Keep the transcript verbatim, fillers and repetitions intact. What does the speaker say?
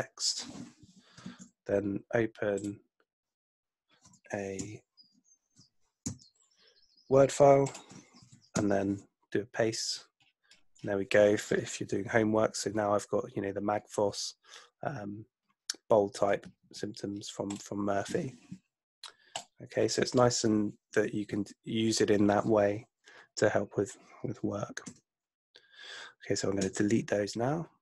text. Then open a Word file and then do a paste. And there we go for if you're doing homework. So now I've got, you know, the Magfos um, bold type symptoms from, from Murphy. Okay, so it's nice and that you can use it in that way to help with, with work. Okay, so I'm going to delete those now.